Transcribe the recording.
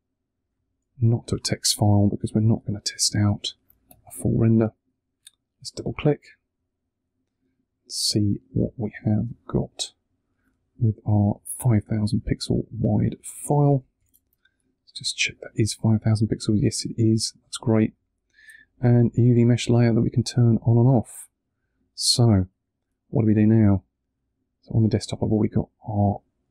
not to a text file because we're not going to test out a full render. Let's double click, see what we have got with our 5000 pixel wide file. Let's just check that is 5000 pixels. Yes, it is. That's great. And a UV mesh layer that we can turn on and off. So what do we do now? So on the desktop I've already got our